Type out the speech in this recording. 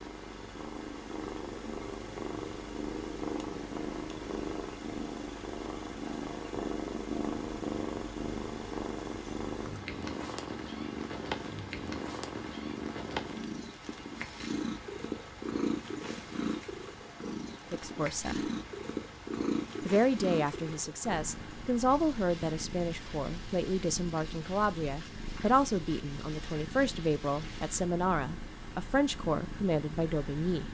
Forza. The very day after his success, Gonzalo heard that a Spanish corps, lately disembarked in Calabria, had also beaten, on the 21st of April, at Seminara, a French corps commanded by d'Aubigny.